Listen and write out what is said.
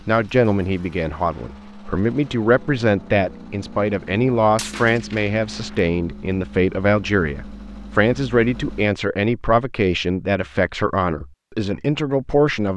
"Now, gentlemen," he began haughtily, "permit me to represent that, in spite of any loss France may have sustained in the fate of Algeria, France is ready to answer any provocation that affects her honor, is an integral portion of